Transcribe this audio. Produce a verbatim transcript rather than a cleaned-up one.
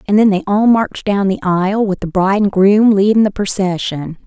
and then they all marched down the aisle with the bride and groom leading the procession.